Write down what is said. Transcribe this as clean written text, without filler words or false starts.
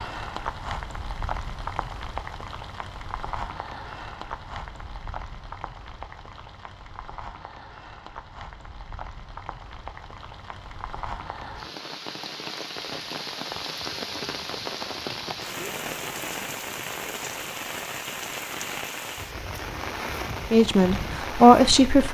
Or if she prefers